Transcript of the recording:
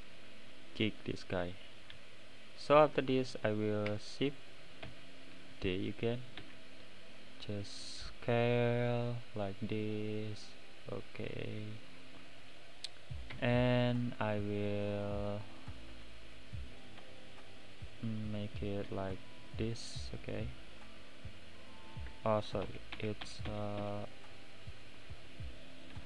kick this guy. So after this I will shift D again, just scale like this. Okay, and I will make it like this. Okay, oh sorry, it's